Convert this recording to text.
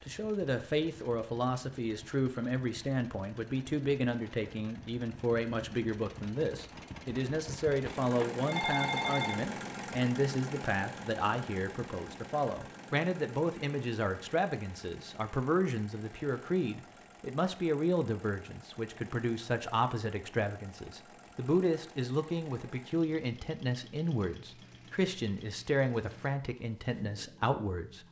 To show that a faith or a philosophy is true from every standpoint would be too big an undertaking even for a much bigger book than this. It is necessary to follow one path of argument, and this is the path that I here propose to follow. Granted that both images are extravagances, are perversions of the pure creed, it must be a real divergence which could produce such opposite extravagances. The Buddhist is looking with a peculiar intentness inwards. Christian is staring with a frantic intentness outwards.